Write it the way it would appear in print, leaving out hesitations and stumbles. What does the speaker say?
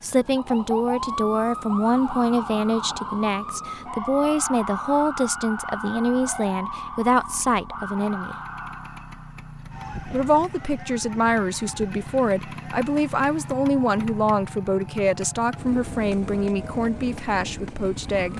Slipping from door to door, from one point of vantage to the next, the boys made the whole distance of the enemy's land without sight of an enemy. But of all the picture's admirers who stood before it, I believe I was the only one who longed for Boadicea to stalk from her frame, bringing me corned beef hash with poached egg.